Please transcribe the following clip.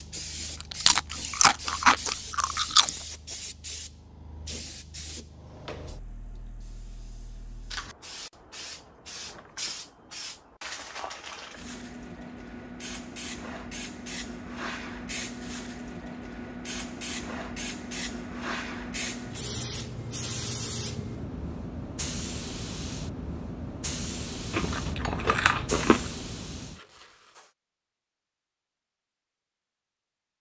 (no speech)